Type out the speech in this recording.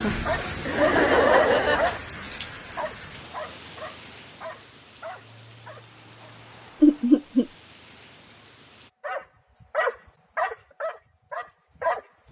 (no speech)